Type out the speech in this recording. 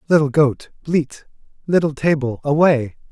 Little goat, bleat. Little table, away.